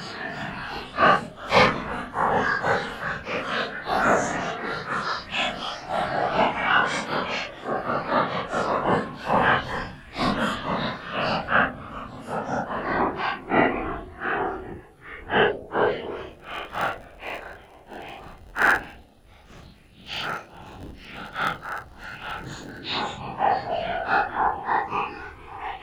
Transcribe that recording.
(no speech)